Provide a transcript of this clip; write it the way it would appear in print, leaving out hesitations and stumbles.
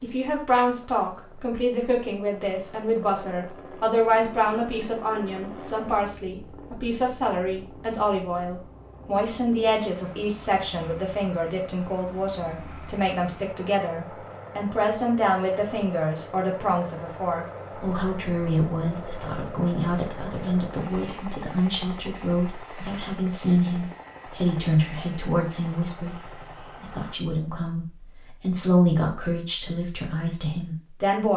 If you have brown stock, complete the cooking with this and with butter, otherwise brown a piece of onion, some parsley, a piece of celery, and olive oil. Moisten the edges of each section with the finger dipped in cold water, to make them stick together, and press them down with the fingers or the prongs of a fork. Oh, how dreary it was, the thought of going out at the other end of the wood into the unsheltered road without having seen him. Hetty turned her head towards him and whispered, "I thought you wouldn't come," and slowly got courage to lift her eyes to him. "Dan boy!"